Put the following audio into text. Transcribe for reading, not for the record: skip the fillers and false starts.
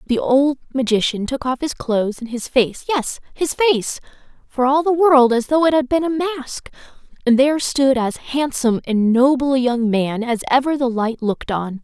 The old magician took off his clothes and his face, yes, his face, for all the world as though it had been a mask, and there stood as handsome and noble a young man as ever the light looked on.